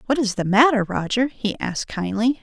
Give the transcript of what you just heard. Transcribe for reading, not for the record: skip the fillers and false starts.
"What is the matter, Roger?" he asked kindly.